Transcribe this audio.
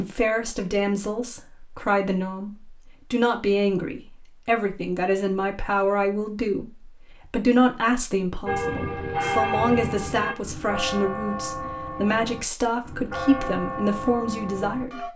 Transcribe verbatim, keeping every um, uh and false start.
"Fairest of damsels," cried the gnome, "do not be angry. Everything that is in my power I will do. But do not ask the impossible. So long as the sap was fresh in the roots, the magic stuff could keep them in the forms you desired.